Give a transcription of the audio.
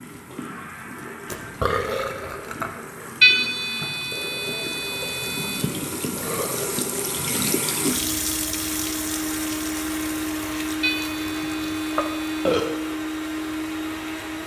(no speech)